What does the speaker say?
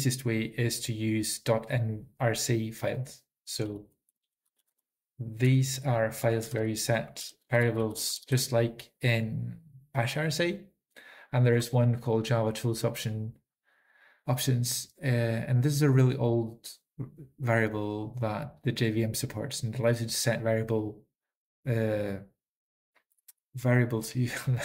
easiest way is to use .nrc files. So these are files where you set variables just like in bashrc, and there is one called Java Tools options, and this is a really old variable that the JVM supports, and it allows you to set variables.